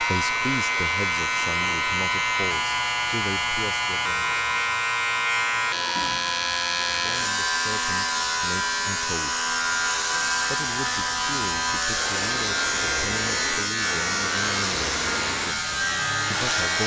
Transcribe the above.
They squeezed the heads of some with knotted cords till they pierced their bodies. Then the serpent snaked and toad. But it would be cruel to put the reader to the pain of perusing even a number of these descriptions. But I